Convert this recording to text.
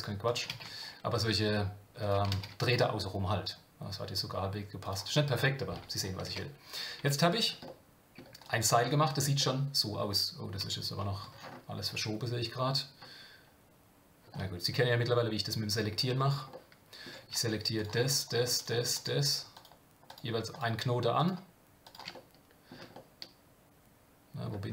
kein Quatsch, aber solche Drähte außenrum halt. Das hat jetzt sogar halbwegs gepasst. Ist nicht perfekt, aber Sie sehen, was ich will. Jetzt habe ich ein Seil gemacht, das sieht schon so aus. Oh, das ist jetzt aber noch alles verschoben, sehe ich gerade. Na gut, Sie kennen ja mittlerweile, wie ich das mit dem Selektieren mache. Ich selektiere das, jeweils einen Knoten an. Na, wo bin